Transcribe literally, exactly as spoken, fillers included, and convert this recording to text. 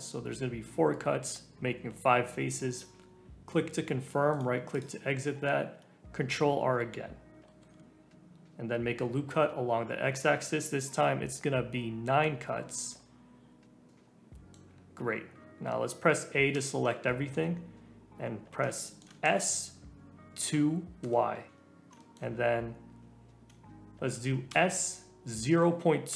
So there's going to be four cuts making five faces. Click to confirm, right click to exit that, Control R again. And then make a loop cut along the x-axis. This time it's going to be nine cuts. Great. Now let's press A to select everything and press S to Y. And then let's do S zero point two.